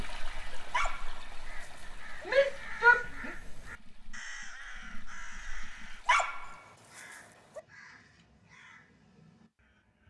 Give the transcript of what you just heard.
(no speech)